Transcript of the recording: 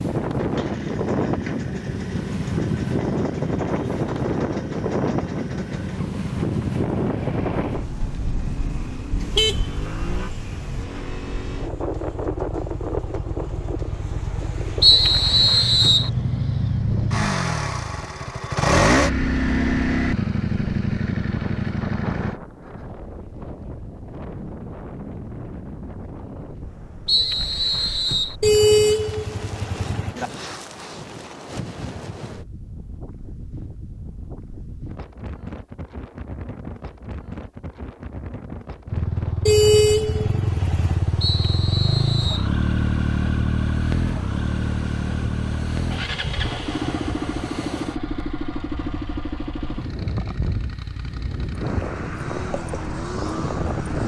(no speech)